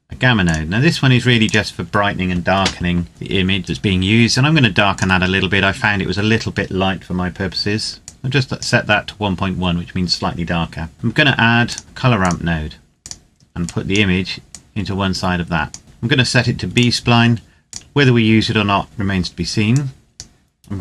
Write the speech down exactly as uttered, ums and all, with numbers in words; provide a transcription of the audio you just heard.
a gamma node. Now this one is really just for brightening and darkening the image that's being used, and I'm going to darken that a little bit. I found it was a little bit light for my purposes. I'll just set that to one point one, which means slightly darker. I'm going to add a color ramp node and put the image into one side of that. I'm going to set it to B-spline. Whether we use it or not remains to be seen.